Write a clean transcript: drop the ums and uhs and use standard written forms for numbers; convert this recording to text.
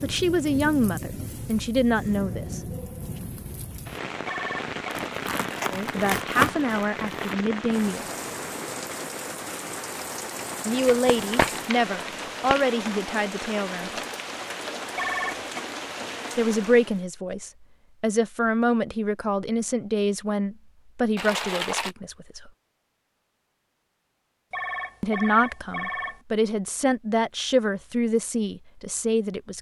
But she was a young mother, and she did not know this. About half an hour after the midday meal, knew a lady, never. Already he had tied the tail round her. There was a break in his voice, as if for a moment he recalled innocent days when... But he brushed away this weakness with his hook. It had not come, but it had sent that shiver through the sea to say that it was